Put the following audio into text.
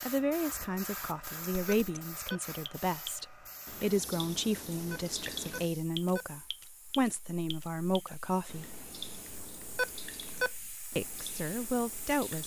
Of the various kinds of coffee, the Arabian is considered the best. It is grown chiefly in the districts of Aden and Mocha, whence the name of our Mocha coffee. Sir will doubtless